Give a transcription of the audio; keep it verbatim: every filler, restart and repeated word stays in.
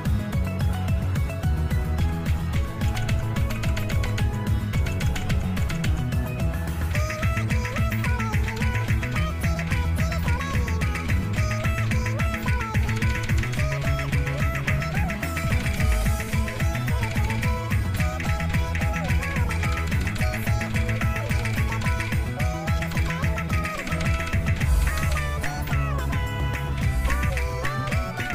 (no speech)